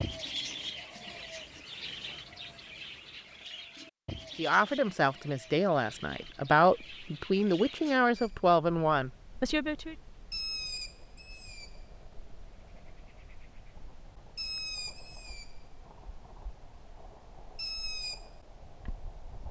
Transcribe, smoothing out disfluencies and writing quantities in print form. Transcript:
He offered himself to Miss Dale last night, about between the witching hours of 12 and 1. Monsieur Berthoud?